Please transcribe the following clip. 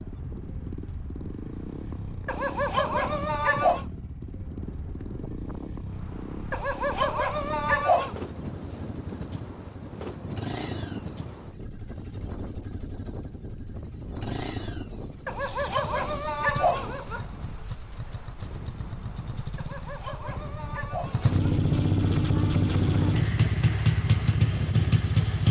(no speech)